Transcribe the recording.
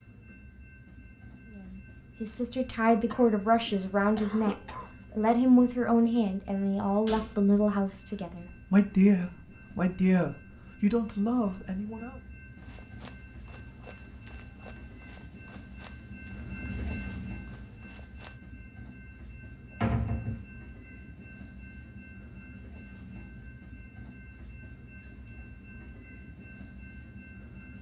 His sister tied the cord of rushes round his neck, led him with her own hand, and they all left the little house together. My dear, you don't love anyone else.